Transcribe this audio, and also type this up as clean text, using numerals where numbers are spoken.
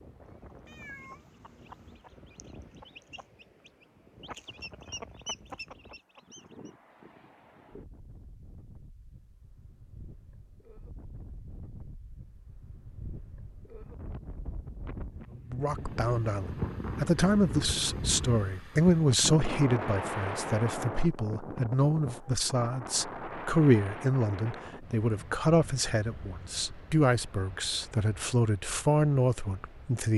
Rock-bound island. At the time of this story, England was so hated by France that if the people had known of Masad's career in London, they would have cut off his head at once. A few icebergs that had floated far northward into the